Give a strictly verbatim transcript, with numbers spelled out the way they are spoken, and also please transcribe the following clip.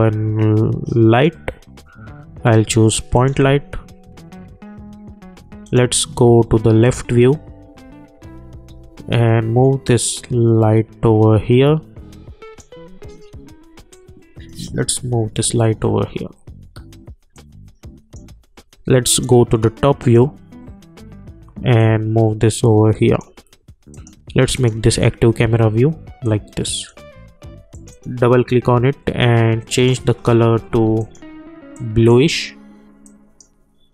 and light, I'll choose point light. Let's go to the left view and move this light over here. Let's move this light over here. Let's go to the top view and move this over here. Let's make this active camera view like this. Double click on it and change the color to bluish.